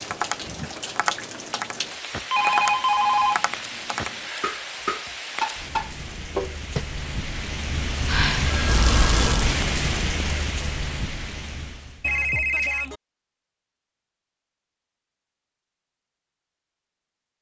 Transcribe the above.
(no speech)